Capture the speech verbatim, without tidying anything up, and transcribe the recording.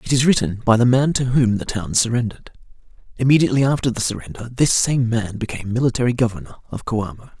It is written by the man to whom the town surrendered. Immediately after the surrender, this same man became military governor of Coamo.